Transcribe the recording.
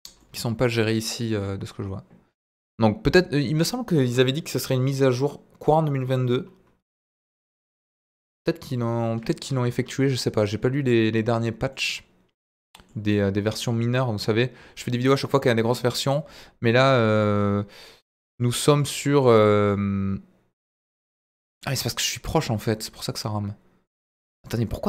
qui sont pas gérés ici de ce que je vois. Donc peut-être, il me semble qu'ils avaient dit que ce serait une mise à jour courant 2022. Peut-être qu'ils l'ont effectué, je sais pas. J'ai pas lu les derniers patchs des versions mineures, vous savez. Je fais des vidéos à chaque fois qu'il y a des grosses versions, mais là, nous sommes sur... Ah, c'est parce que je suis proche en fait, c'est pour ça que ça rame. Attendez, pourquoi